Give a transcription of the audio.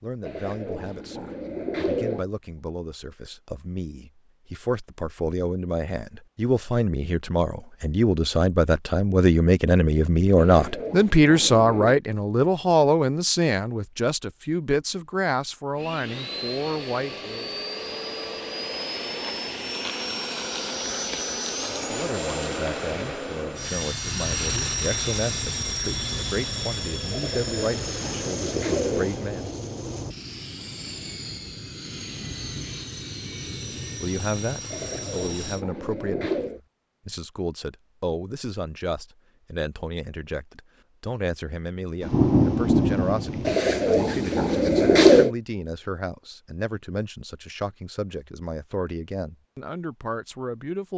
Learn that valuable habit, sir. Begin by looking below the surface of me." He forced the portfolio into my hand. "You will find me here tomorrow, and you will decide by that time whether you make an enemy of me or not." Then Peter saw right in a little hollow in the sand, with just a few bits of grass for a lining, poor white... Journalist of my ability, the Exo Navigator troops a great quantity of new deadly rifles on the shoulders of those brave men. Will you have that, or will you have an appropriate... Mrs. Gould said, "Oh, this is unjust," and Antonia interjected, "Don't answer him, Emilia." In a burst of generosity, I entreated her to consider Trimley Dean as her house, and never to mention such a shocking subject as my authority again. The underparts were a beautiful